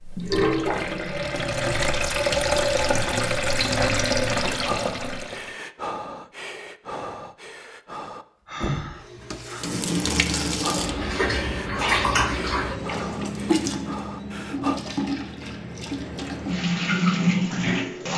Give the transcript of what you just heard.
(no speech)